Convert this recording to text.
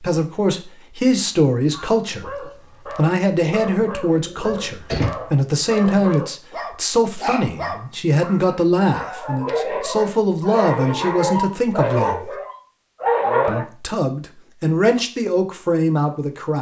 Because, of course, his story is culture, and I had to head her towards culture. And at the same time, it's so funny. She hadn't got the laugh, and it's so full of love, and she wasn't to think of love. Tugged and wrenched the oak frame out with a crack.